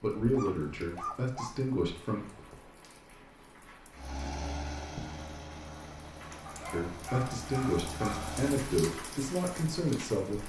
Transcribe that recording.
but real literature that's distinguished from anecdote does not concern itself with